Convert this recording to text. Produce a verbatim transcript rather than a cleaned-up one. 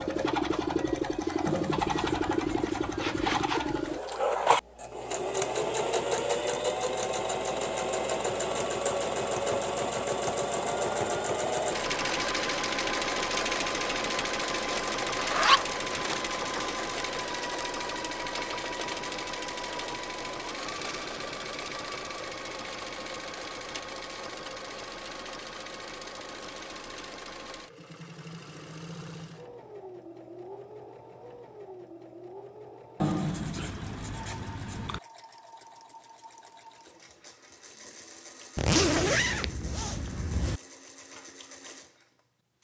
(no speech)